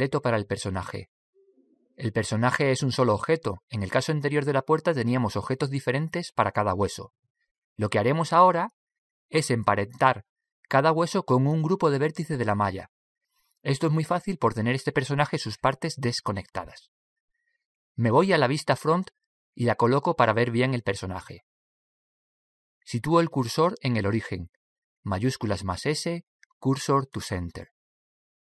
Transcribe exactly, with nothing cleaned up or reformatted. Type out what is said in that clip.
para el personaje. El personaje es un solo objeto. En el caso anterior de la puerta teníamos objetos diferentes para cada hueso. Lo que haremos ahora es emparentar cada hueso con un grupo de vértices de la malla. Esto es muy fácil por tener este personaje sus partes desconectadas. Me voy a la vista front y la coloco para ver bien el personaje. Sitúo el cursor en el origen. Mayúsculas más S, cursor to center.